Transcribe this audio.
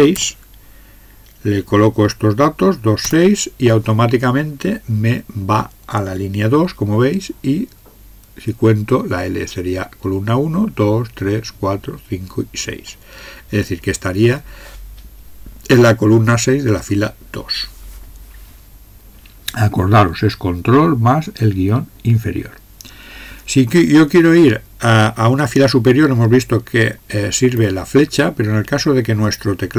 6, le coloco estos datos, 2, 6, y automáticamente me va a la línea 2, como veis, y si cuento, la L sería columna 1, 2, 3, 4, 5 y 6. Es decir, que estaría en la columna 6 de la fila 2. Acordaros, es control más el guión inferior. Si yo quiero ir a una fila superior, hemos visto que sirve la flecha, pero en el caso de que nuestro teclado